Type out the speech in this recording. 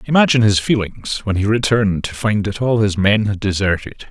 Imagine his feelings when he returned to find that all his men had deserted.